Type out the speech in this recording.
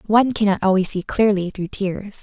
One cannot always see clearly through tears.